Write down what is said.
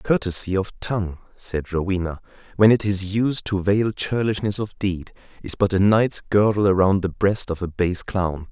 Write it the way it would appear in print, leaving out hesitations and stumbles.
"Courtesy of tongue," said Rowena, "when it is used to veil churlishness of deed, is but a knight's girdle around the breast of a base clown.